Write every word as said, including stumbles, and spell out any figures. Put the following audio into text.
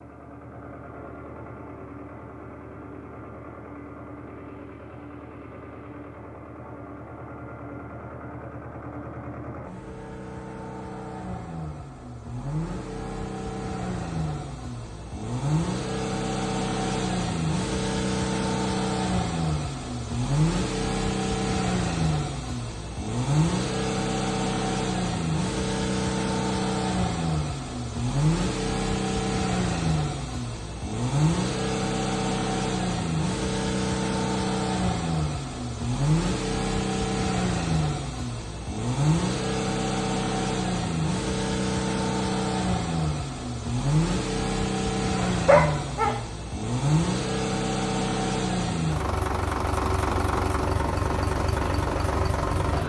(no speech)